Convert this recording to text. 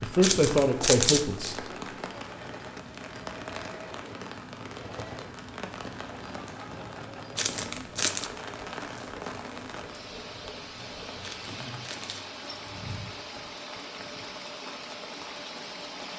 At first I thought it quite hopeless.